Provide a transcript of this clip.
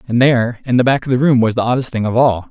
And there, in the back of the room, was the oddest thing of all.